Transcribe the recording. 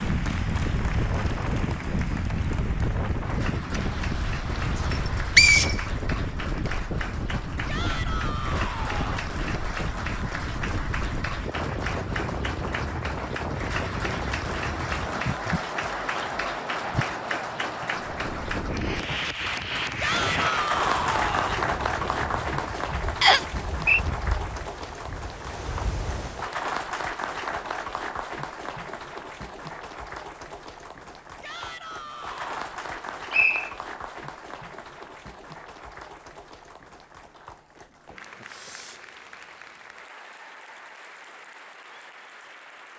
(no speech)